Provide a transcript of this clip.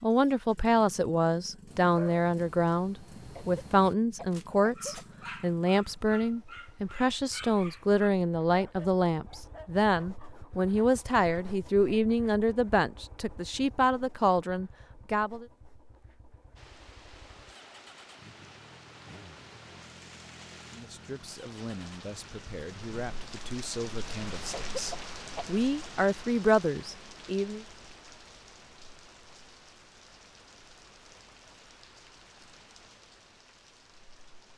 A wonderful palace it was, down there underground, with fountains and courts, and lamps burning, and precious stones glittering in the light of the lamps. Then, when he was tired, he threw Evening under the bench, took the sheep out of the cauldron, gobbled it. In the strips of linen thus prepared, he wrapped the 2 silver candlesticks. We are 3 brothers. Evening.